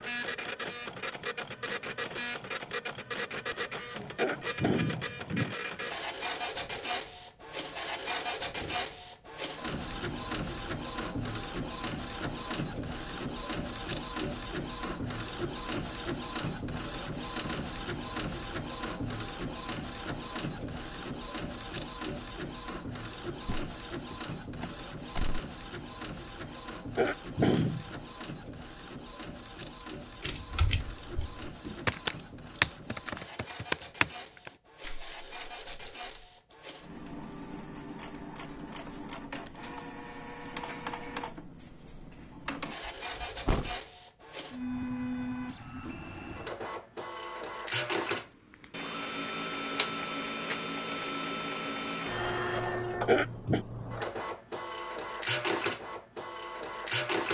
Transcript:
(no speech)